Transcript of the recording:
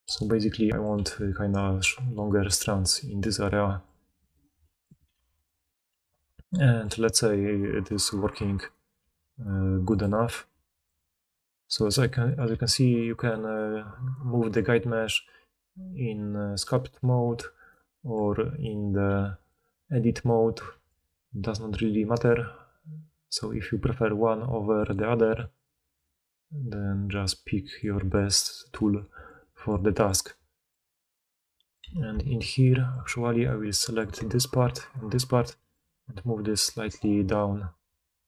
So basically I want kind of longer strands in this area. And let's say it is working good enough. So as you can see, you can move the guide mesh in sculpt mode or in the edit mode. It does not really matter. So if you prefer one over the other, then just pick your best tool for the task. And in here, actually, I will select this part and move this slightly down